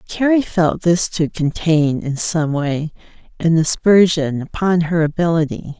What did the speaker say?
Carrie felt this to contain in some way an aspersion upon her ability